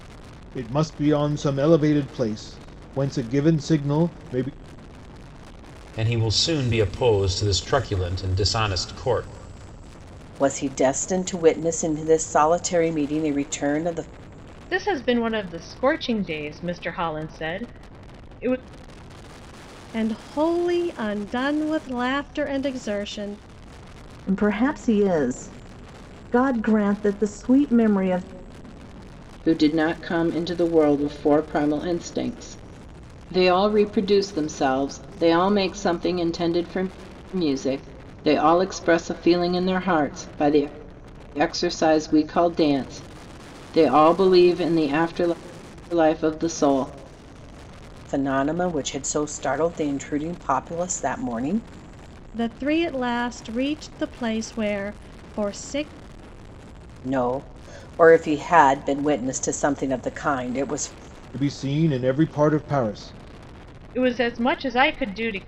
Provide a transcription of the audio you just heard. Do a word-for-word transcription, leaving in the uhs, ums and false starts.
It must be on some elevated place, whence a given signal may be... And he will soon be opposed to this truculent and dishonest court. Was he destined to witness in this solitary meeting a return of the... This has been one of the scorching days, Mister Holland said. It was... And wholly undone with laughter and exertion. And perhaps he is. God grant that the sweet memory of... who did not come into the world with four primal instincts. They all reproduce themselves, they all make something intended for music, they all express a feeling in their hearts by the exercise we call dance. They all believe in the afterlife of the soul. Phenomena which had so startled the intruding populace that morning. The three at last reached the place where, for six... No, or if he had been witness to something of the kind, it was to be seen in every part of Paris. It was as much as I could do to